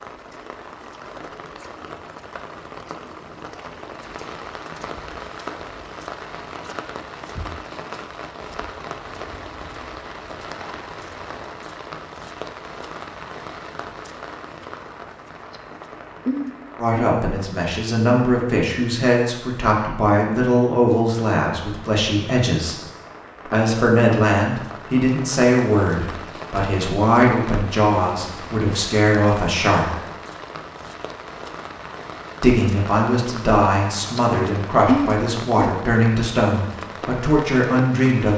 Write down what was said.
Brought up in its meshes a number of fish whose heads were topped by little oval slabs with fleshy edges. As for Ned Land, he didn't say a word, but his wide-open jaws would have scared off a shark. Digging if I was to die, smothered and crushed by this water turning to stone, a torture undreamed of